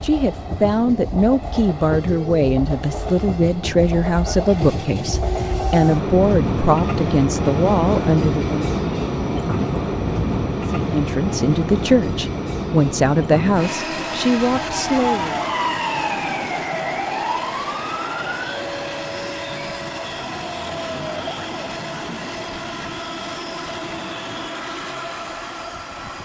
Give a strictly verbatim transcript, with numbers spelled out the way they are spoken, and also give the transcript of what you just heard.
She had found that no key barred her way into this little red treasure house of a bookcase, and a board propped against the wall under the entrance into the church. Once out of the house, she walked slowly.